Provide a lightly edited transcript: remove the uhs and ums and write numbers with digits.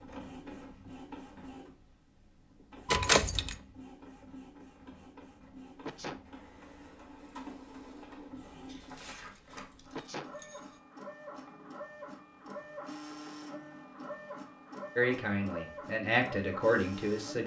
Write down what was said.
Very kindly, and acted according to his suggestion.